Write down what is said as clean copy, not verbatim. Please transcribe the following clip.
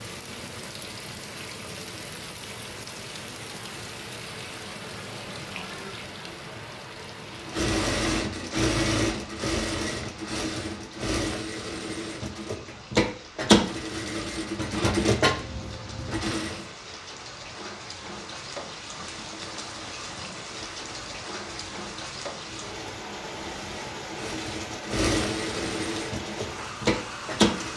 (no speech)